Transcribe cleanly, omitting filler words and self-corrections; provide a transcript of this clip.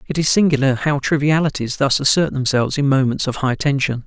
It is singular how trivialities thus assert themselves in moments of high tension.